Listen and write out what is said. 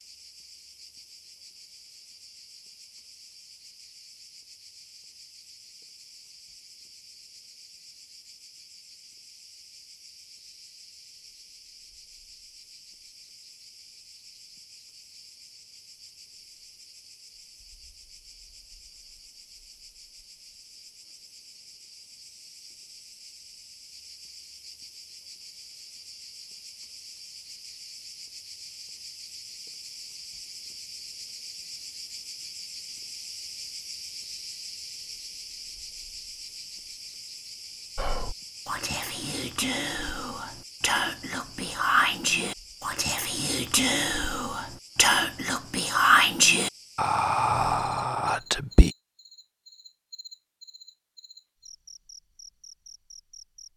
Whatever you do, don't look behind you. Whatever you do, don't look behind you. To be.